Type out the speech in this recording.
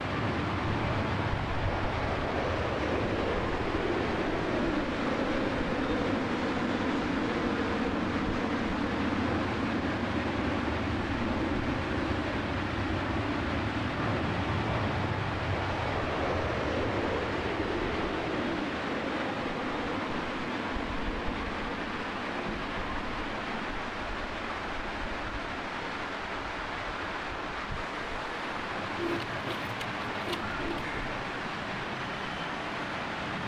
(no speech)